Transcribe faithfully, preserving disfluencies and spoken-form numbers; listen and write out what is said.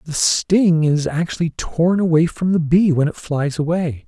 the sting is actually torn away from the bee when it flies away.